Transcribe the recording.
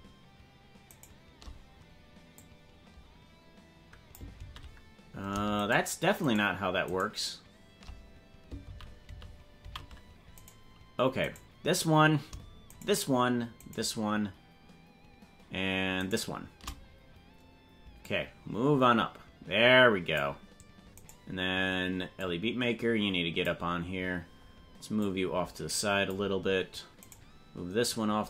That's definitely not how that works. Okay, this one, this one, this one, and this one. Okay, move on up. There we go. And then, Ellie Beatmaker, you need to get up on here. Let's move you off to the side a little bit. Move this one off